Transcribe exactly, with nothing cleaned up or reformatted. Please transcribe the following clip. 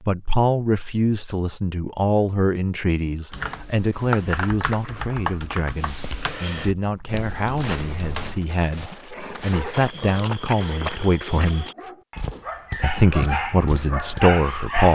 But Paul refused to listen to all her entreaties, and declared that he was not afraid of the dragons, and did not care how many heads he had, and he sat down calmly to wait for him, thinking what was in store for Paul.